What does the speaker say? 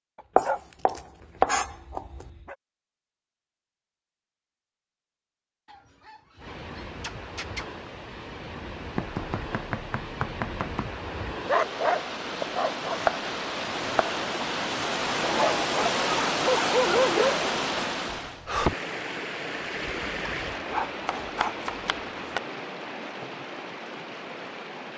(no speech)